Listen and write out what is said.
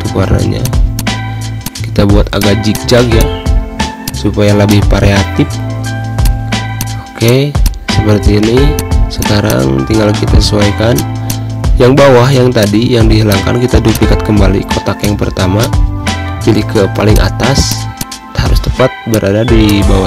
warnanya. Kita buat agak zigzag ya, supaya lebih variatif. Oke, seperti ini. Sekarang tinggal kita sesuaikan. Yang bawah yang tadi yang dihilangkan, kita duplikat kembali kotak yang pertama, pilih ke paling atas, harus tepat berada di bawah